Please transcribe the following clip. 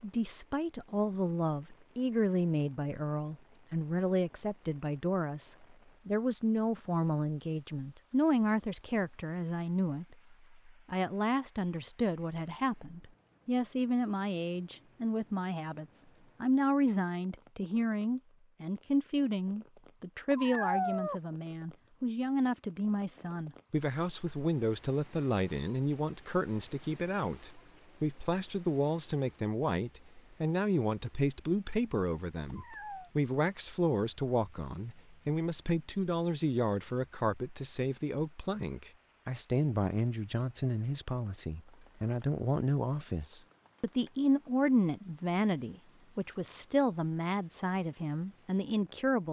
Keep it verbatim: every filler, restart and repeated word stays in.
Despite all the love eagerly made by Earl and readily accepted by Doris, there was no formal engagement. Knowing Arthur's character as I knew it, I at last understood what had happened. Yes, even at my age and with my habits, I'm now resigned to hearing and confuting the trivial arguments of a man who's young enough to be my son. We've a house with windows to let the light in, and you want curtains to keep it out. We've plastered the walls to make them white, and now you want to paste blue paper over them. We've waxed floors to walk on, and we must pay two dollars a yard for a carpet to save the oak plank. I stand by Andrew Johnson and his policy, and I don't want no office. But the inordinate vanity, which was still the mad side of him, and the incurable